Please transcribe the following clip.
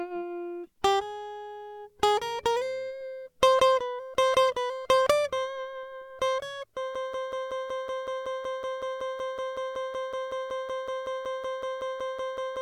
(no speech)